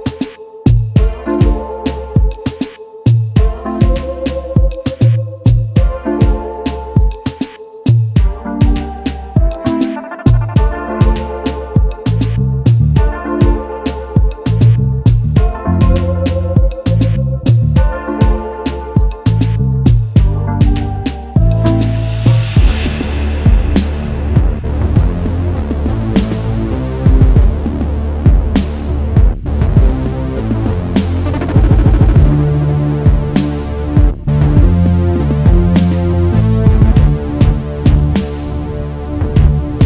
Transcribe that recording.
(no speech)